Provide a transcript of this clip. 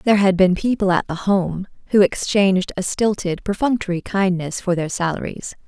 There had been people at the home who exchanged a stilted, perfunctory kindness for their salaries.